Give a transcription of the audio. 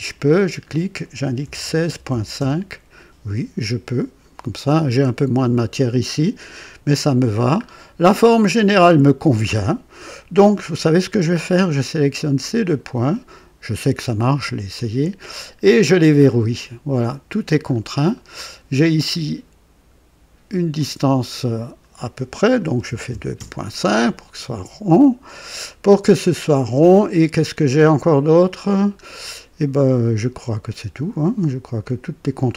Je peux, je clique, j'indique 16.5. Oui, je peux. Comme ça, j'ai un peu moins de matière ici, mais ça me va. La forme générale me convient. Donc, vous savez ce que je vais faire? Je sélectionne ces 2 points. Je sais que ça marche, je l'ai essayé. Et je les verrouille. Voilà, tout est contraint. J'ai ici une distance à peu près, donc je fais 2.5 pour que ce soit rond. Pour que ce soit rond, et qu'est-ce que j'ai encore d'autre? Eh ben, je crois que c'est tout. Hein. Je crois que toutes les contraintes